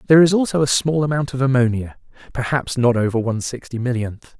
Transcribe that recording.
There is also a small amount of ammonia, perhaps not over 1/60 millionth.